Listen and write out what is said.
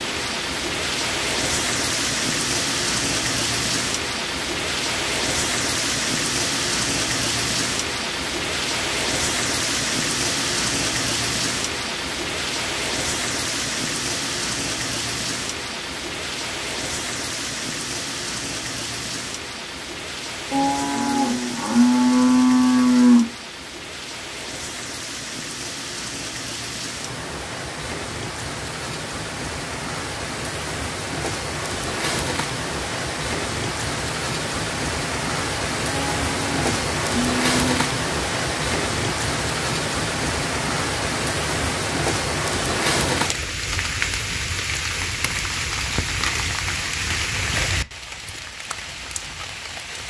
(no speech)